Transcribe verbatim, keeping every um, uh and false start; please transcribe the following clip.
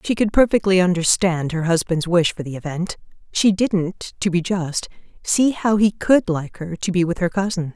She could perfectly understand her husband's wish for the event. She didn't, to be just, see how he could like her to be with her cousin.